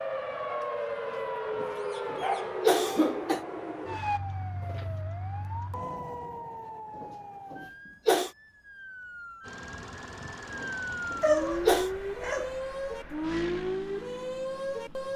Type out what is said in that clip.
(no speech)